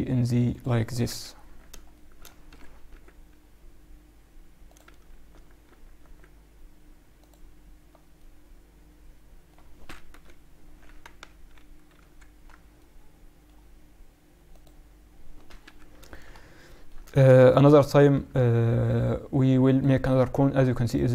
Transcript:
in the like this. Another time we will make another cone. As you can see, is